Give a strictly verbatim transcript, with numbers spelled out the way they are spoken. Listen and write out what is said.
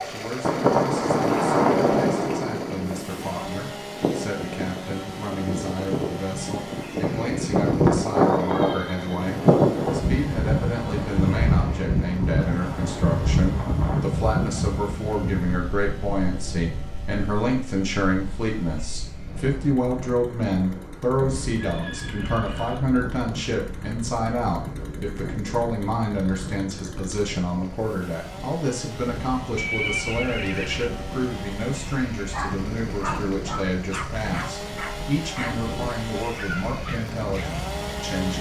Words and purposes of this is exactly, Mister Faulkner, said the captain, running his eye over the vessel and glancing over the side of the worker headway. Speed had evidently been the main object aimed at in her construction, the flatness of her floor giving her great buoyancy, and her length ensuring fleetness. Fifty well-drilled men, thorough sea dogs, can turn a five hundred ton ship inside out if the controlling mind understands his position on the quarterdeck. All this had been accomplished with a celerity that should prove to be no strangers to the maneuvers through which they had just passed, each man requiring to work with marked intelligence, changing